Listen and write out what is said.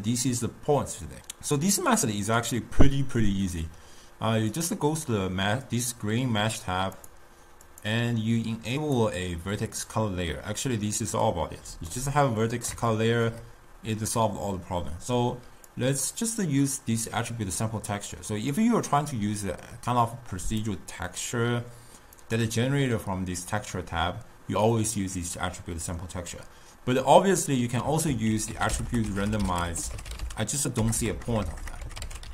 This is the points today. So this method is actually pretty easy. You just go to the this green mesh tab, and you enable a vertex color layer. Actually, this is all about it. You just have a vertex color layer, it solves all the problems. So let's just use this attribute sample texture. So if you are trying to use a kind of procedural texture that is generated from this texture tab, you always use this attribute sample texture. But obviously, you can also use the attribute randomize. I just don't see a point on that.